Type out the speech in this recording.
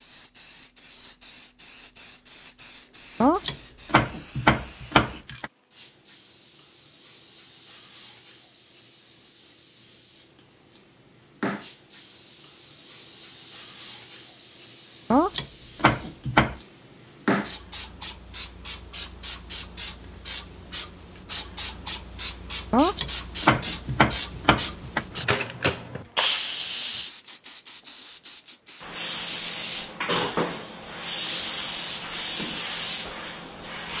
(no speech)